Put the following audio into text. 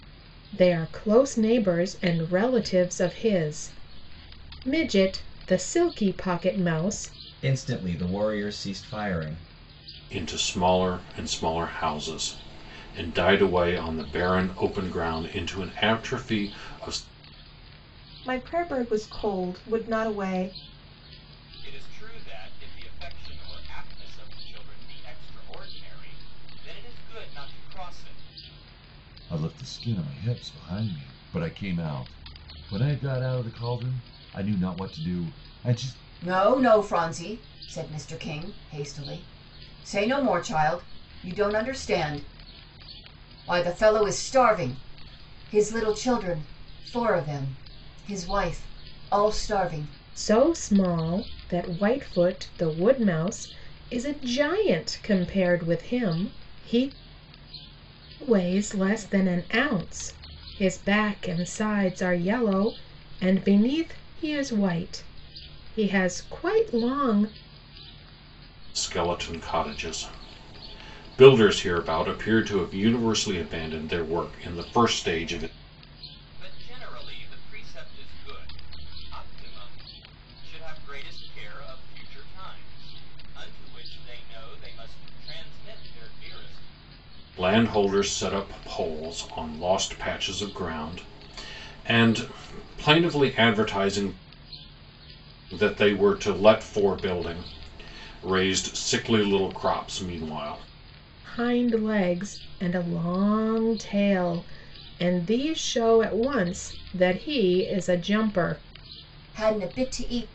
They are close neighbors and relatives of his. Midget, the silky pocket mouse. Instantly the warriors ceased firing into smaller and smaller houses and died away on the barren open ground into an atrophy of... My prayer bird was cold, would not away. It is true that if the affection or aptness of the children be extraordinary, then it is good not to cross it. I left the skin on my hips behind me, but I came out. When I got out of the cauldron, I knew not what to do. I just... No, Phronsie, said Mr. King, hastily. Say no more, child. You don't understand. Why, the fellow is starving. His little children, 4 of them, his wife, all starving. So small that Whitefoot, the wood mouse, is a giant compared with him. He weighs less than an ounce. His back and sides are yellow, and beneath he is white. He has quite long skeleton cottages. Builders hereabout appear to have universally abandoned their work in the first stage of it. But generally the precept is good. Optimum should have greatest care of future times, unto which they know they must transmit their dearest. Landholders set up poles on lost patches of ground, and plaintively advertising that they were to let for building, raised sickly little crops meanwhile. Hind legs and a long tail, and these show at once that he is a jumper. Hadn't a bit to eat